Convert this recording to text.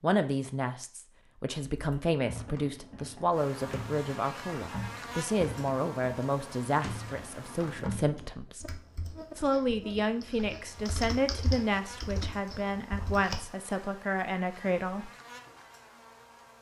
One of these nests, which has become famous, produced the swallows of the Bridge of Arcola. This is, moreover, the most disastrous of social symptoms. Slowly, the young phoenix descended to the nest which had been at once a sepulchre and a cradle.